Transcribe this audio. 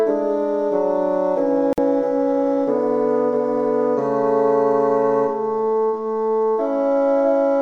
(no speech)